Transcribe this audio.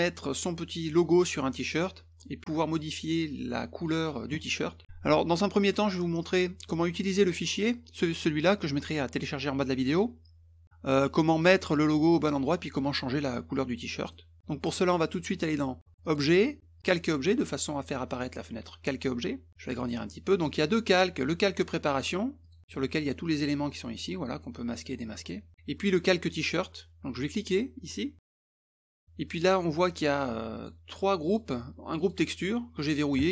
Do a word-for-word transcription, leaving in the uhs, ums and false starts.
mettre son petit logo sur un t-shirt et pouvoir modifier la couleur du t-shirt. Alors dans un premier temps, je vais vous montrer comment utiliser le fichier, celui-là que je mettrai à télécharger en bas de la vidéo, euh, comment mettre le logo au bon endroit, puis comment changer la couleur du t-shirt. Donc pour cela, on va tout de suite aller dans Objet, Calquer objet, de façon à faire apparaître la fenêtre Calquer objet. Je vais agrandir un petit peu. Donc il y a deux calques, le calque préparation, sur lequel il y a tous les éléments qui sont ici, voilà, qu'on peut masquer et démasquer. Et puis le calque t-shirt, donc je vais cliquer ici. Et puis là, on voit qu'il y a euh, trois groupes, un groupe texture que j'ai verrouillé,